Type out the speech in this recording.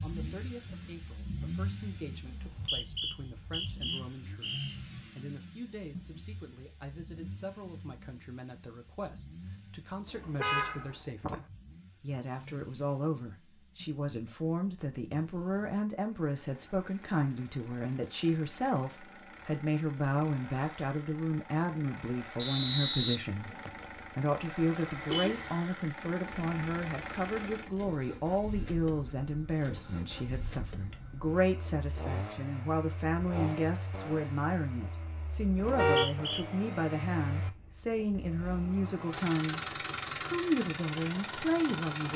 On the 30th of April, the first engagement took place between the French and Roman troops, and in a few days subsequently I visited several of my countrymen at their request to concert measures for their safety. Yet after it was all over, she was informed that the Emperor and Empress had spoken kindly to her, and that she herself had made her bow and backed out of the room admirably for one in her position, and ought to feel that the great honor conferred upon her had covered with glory all the ills and embarrassments she had suffered. Great satisfaction, and while the family and guests were admiring it, Signora Vallejo took me by the hand, saying in her own musical tone, "Come, little daughter, and play while you